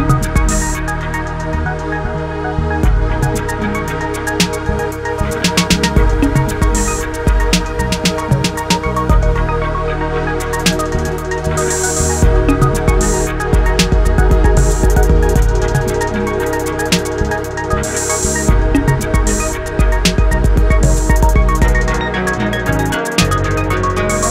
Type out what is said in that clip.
(no speech)